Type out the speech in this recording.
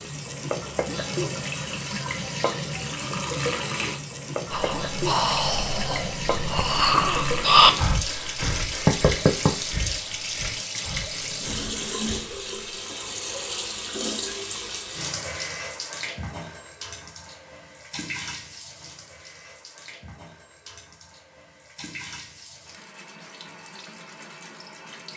(no speech)